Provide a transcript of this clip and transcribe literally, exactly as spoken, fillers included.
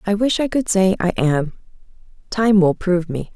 I wish I could say I am. Time will prove me.